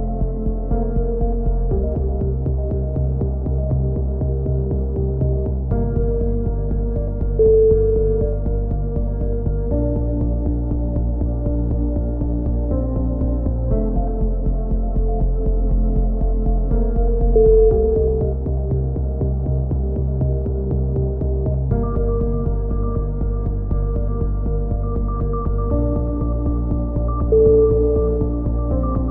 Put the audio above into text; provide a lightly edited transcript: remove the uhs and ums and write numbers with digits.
(no speech)